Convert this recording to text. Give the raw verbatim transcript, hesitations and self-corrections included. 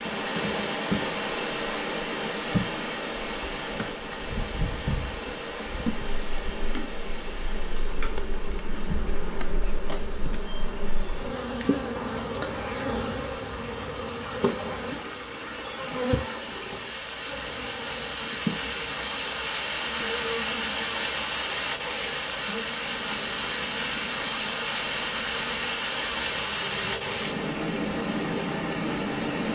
(no speech)